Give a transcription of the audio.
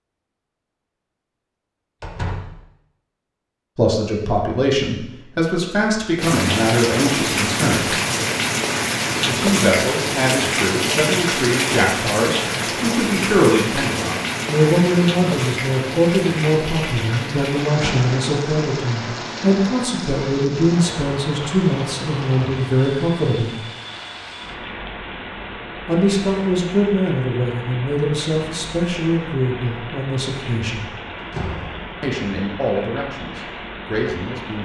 Plussage of population, as was fast becoming a matter of anxious concern. The 2 vessels had as crew 73 jack-tars who could be thoroughly depended on. No wonder the Mother was more quoted and more popular than the Marchioness of Brotherton, and consequently the Dean spends his 2 months in London very comfortably. Andy Scott was a good man at the wedding and made himself especially agreeable on this occasion. In all directions. Grazing was being